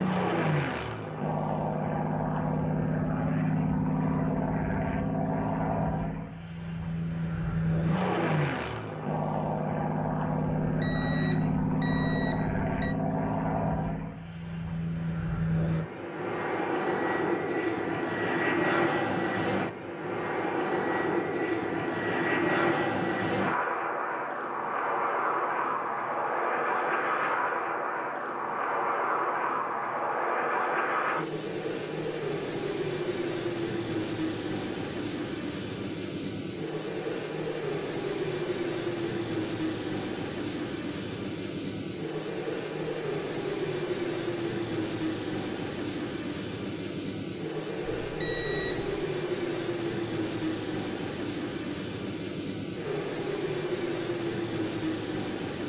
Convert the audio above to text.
(no speech)